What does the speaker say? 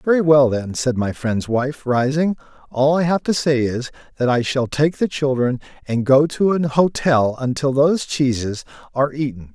"Very well, then," said my friend's wife, rising. "All I have to say is that I shall take the children and go to an hotel until those cheeses are eaten.